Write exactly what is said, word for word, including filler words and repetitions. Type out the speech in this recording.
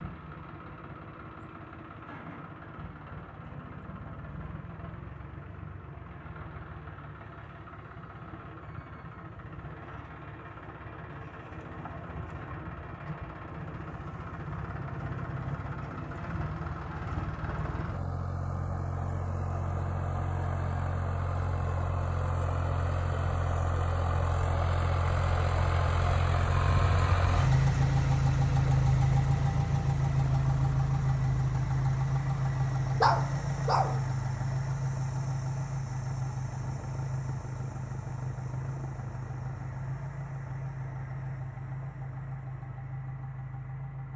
(no speech)